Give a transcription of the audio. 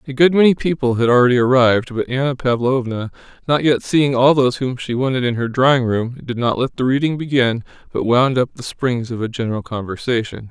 A good many people had already arrived, but Anna Pavlovna, not yet seeing all those whom she wanted in her drawing-room, did not let the reading begin, but wound up the springs of a general conversation.